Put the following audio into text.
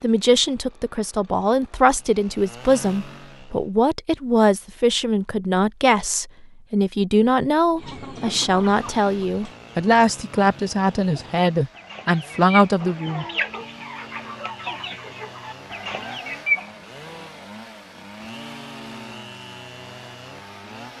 The magician took the crystal ball and thrust it into his bosom, but what it was the fisherman could not guess, and if you do not know, I shall not tell you. At last he clapped his hat on his head and flung out of the room.